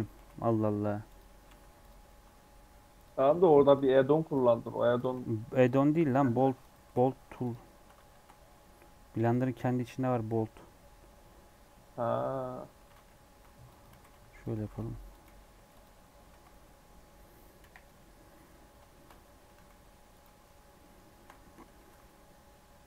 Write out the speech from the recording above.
Allah Allah. Tamam da orada bir add-on kullandın. O add-on değil lan. Bolt tool. Blender'ın kendi içinde var bolt. Ha. Şöyle yapalım.